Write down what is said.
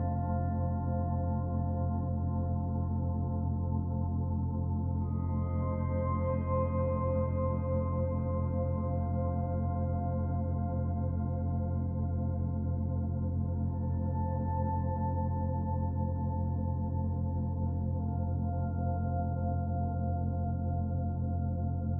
(no speech)